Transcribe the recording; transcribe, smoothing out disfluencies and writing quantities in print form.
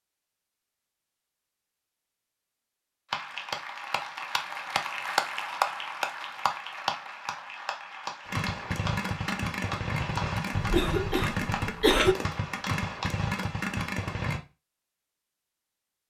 (no speech)